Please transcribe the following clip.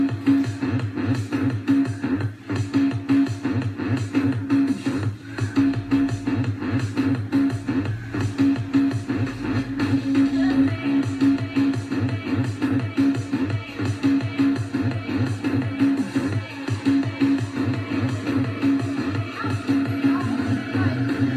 (no speech)